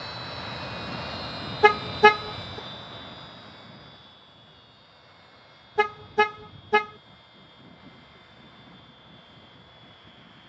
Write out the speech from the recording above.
(no speech)